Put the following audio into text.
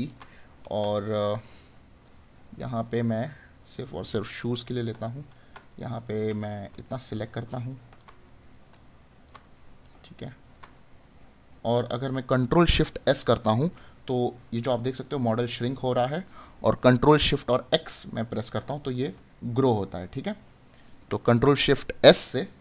और यहाँ पे मैं सिर्फ और सिर्फ शूज़ के लिए लेता हूँ। यहाँ पे मैं इतना सिलेक्ट करता हूँ, ठीक है। और अगर मैं कंट्रोल शिफ्ट एस करता हूँ तो ये जो आप देख सकते हो मॉडल श्रिंक हो रहा है, और कंट्रोल शिफ्ट और एक्स मैं प्रेस करता हूँ तो ये ग्रो होता है, ठीक है। तो कंट्रोल शिफ्ट एस से